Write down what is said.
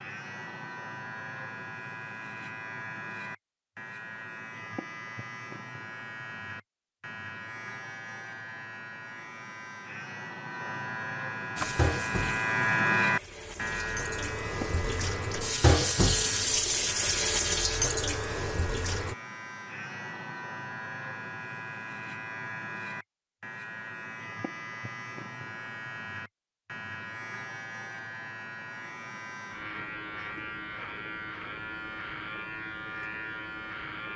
(no speech)